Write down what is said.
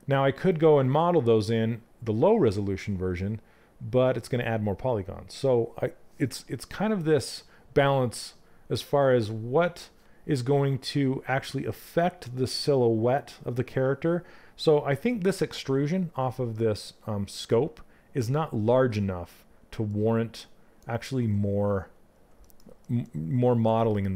Now I could go and model those in the low resolution version, but it's going to add more polygons. So it's kind of this balance as far as what is going to actually affect the silhouette of the character. So I think this extrusion off of this scope is not large enough to warrant actually more modeling